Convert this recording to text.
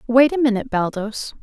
Wait a minute, Baldos.